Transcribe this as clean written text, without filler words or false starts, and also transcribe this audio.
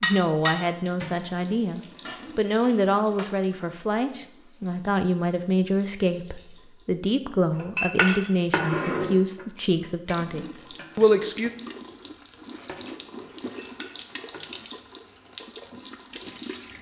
No, I had no such idea. But knowing that all was ready for flight, I thought you might have made your escape. The deep glow of indignation suffused the cheeks of Dantes. Well, excuse...